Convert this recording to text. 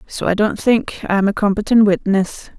So I don't think I'm a competent witness.